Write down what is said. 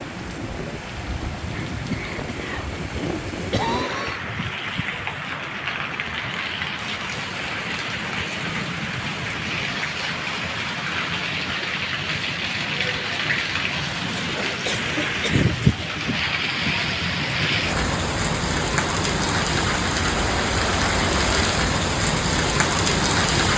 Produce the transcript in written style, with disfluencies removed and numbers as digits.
(no speech)